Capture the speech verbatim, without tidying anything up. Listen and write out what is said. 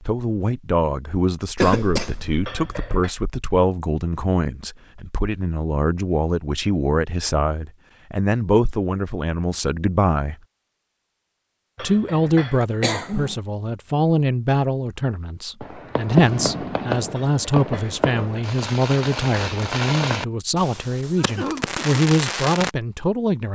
So the white dog, who was the stronger of the two, took the purse with the twelve golden coins, and put it in a large wallet which he wore at his side, and then both the wonderful animals said good-bye. Two elder brothers of Perceval had fallen in battle or tournaments, and hence, as the last hope of his family, his mother retired with him into a solitary region, where he was brought up in total ignorance